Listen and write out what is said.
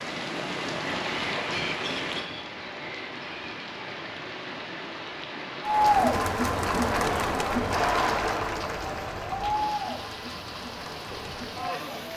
(no speech)